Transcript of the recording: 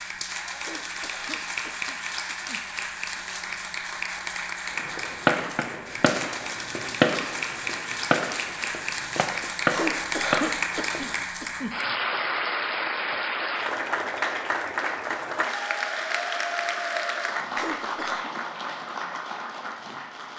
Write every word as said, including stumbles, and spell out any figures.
(no speech)